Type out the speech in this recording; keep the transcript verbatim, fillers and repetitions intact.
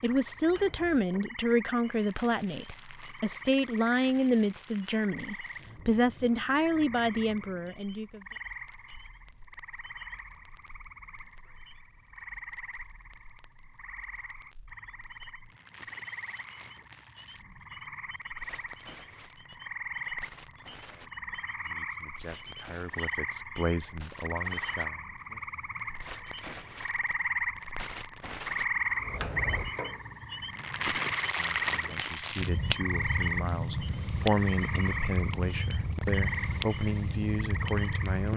it was still determined to reconquer the Palatinate, a state lying in the midst of Germany, possessed entirely by the Emperor and Duke of... These majestic hieroglyphics blazoned along the sky. Receded two or three miles, forming an independent glacier. There, opening views according to my own